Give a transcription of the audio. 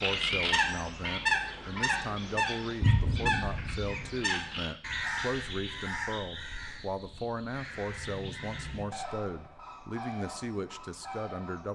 fourth sail is now bent, and this time double reefed. The foretop sail too is bent, close reefed and furled, while the fore and aft foresail is once more stowed, leaving the Sea Witch to scud under double